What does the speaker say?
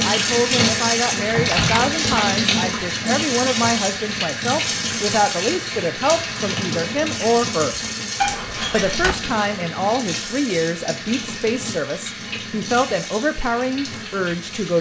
I told him if I got married 1,000 times, I'd kiss every one of my husbands myself without the least bit of help from either him or her. For the first time in all his 3 years of deep space service, he felt an overpowering urge to go